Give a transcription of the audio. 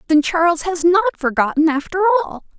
then Charles has not forgotten after all.